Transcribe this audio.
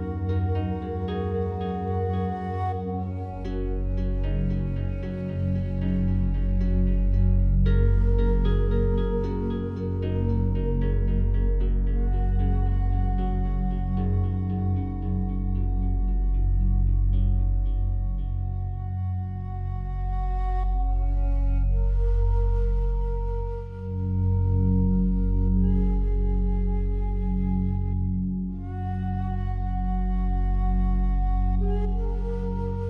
(no speech)